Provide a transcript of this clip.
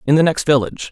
in the next village.